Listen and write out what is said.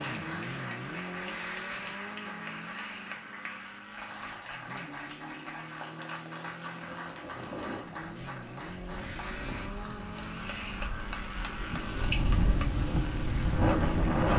(no speech)